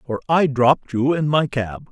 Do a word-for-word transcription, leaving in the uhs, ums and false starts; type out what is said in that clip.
or I dropped you in my cab.